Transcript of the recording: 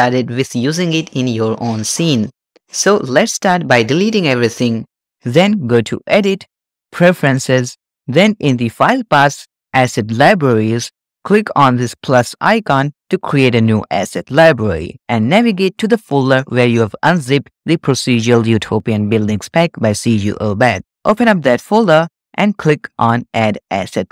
started with using it in your own scene. So let's start by deleting everything. Then go to Edit, Preferences, then in the File Paths, Asset Libraries, click on this plus icon to create a new asset library and navigate to the folder where you have unzipped the Procedural Utopian Building Spec by C.G. Urban. Open up that folder and click on Add Asset